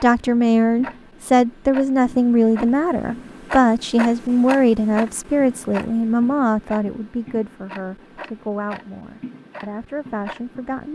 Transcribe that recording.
Dr. Mayern said there was nothing really the matter, but she has been worried and out of spirits lately, and Mama thought it would be good for her to go out more, but after a fashion forgotten